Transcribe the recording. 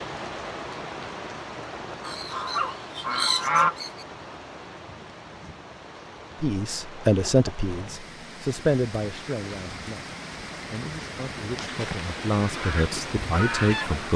Geese and a centipedes suspended by a string around his neck. And this is what a rich topic of glass perhaps that I take for